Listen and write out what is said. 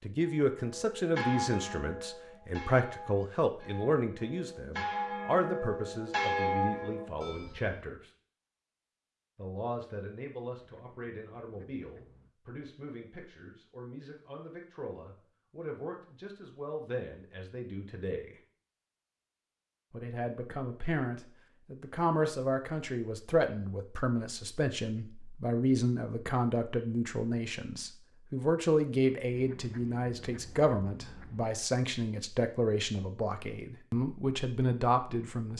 To give you a conception of these instruments and practical help in learning to use them are the purposes of the immediately following chapters. The laws that enable us to operate an automobile, produce moving pictures, or music on the Victrola would have worked just as well then as they do today. When it had become apparent that the commerce of our country was threatened with permanent suspension by reason of the conduct of neutral nations, who virtually gave aid to the United States government by sanctioning its declaration of a blockade, which had been adopted from the